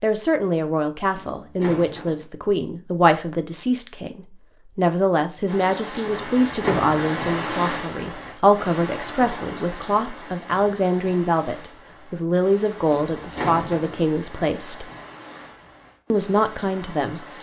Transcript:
There is certainly a royal castle, in the which lives the queen, the wife of the deceased king. Nevertheless, his majesty was pleased to give audience in this hostelry, all covered expressly with cloth of Alexandrine velvet, with lilies of gold at the spot where the king was placed. The queen was not kind to them.